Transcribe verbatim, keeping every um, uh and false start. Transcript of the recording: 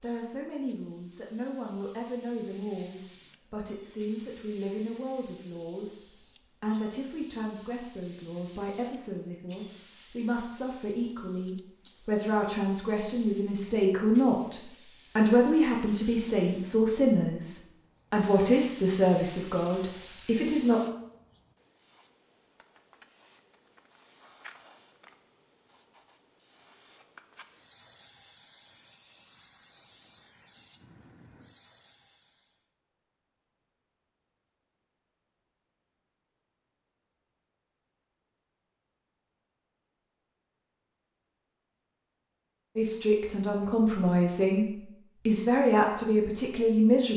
There are so many rules that no one will ever know them all, but it seems that we live in a world of laws, and that if we transgress those laws by ever so little, we must suffer equally, whether our transgression is a mistake or not, and whether we happen to be saints or sinners. And what is the service of God, if it is not strict and uncompromising, is very apt to be a particularly miserable